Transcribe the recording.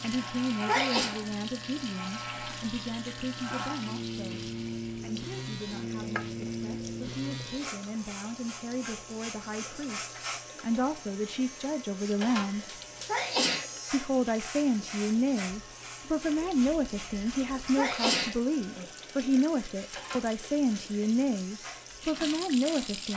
And he came over into the land of Gideon, and began to preach unto them also. And here he did not have much success, but he was taken and bound and carried before the high priest, and also the chief judge over the land. Behold, I say unto you, Nay. For if a man knoweth a thing, he hath no cause to believe, for he knoweth it. Behold, I say unto you, Nay. For if a man knoweth a thing,